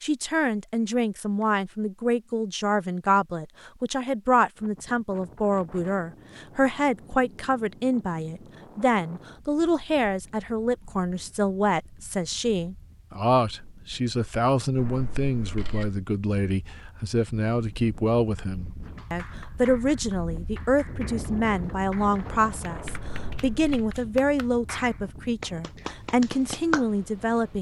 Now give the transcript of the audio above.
She turned and drank some wine from the great gold Jarvan goblet, which I had brought from the temple of Borobudur, her head quite covered in by it. Then, the little hairs at her lip corners still wet, says she. "Art, she's 1,001 things," replied the good lady, as if now to keep well with him. That originally the earth produced men by a long process, beginning with a very low type of creature, and continually developing